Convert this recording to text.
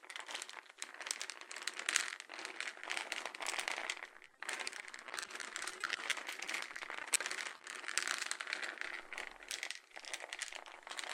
(no speech)